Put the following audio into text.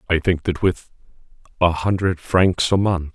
I think that with 100 francs a month,